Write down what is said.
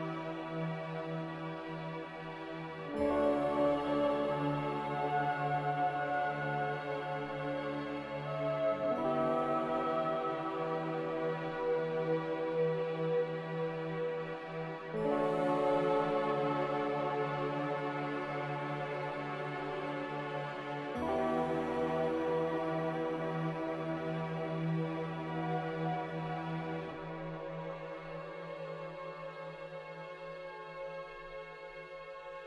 (no speech)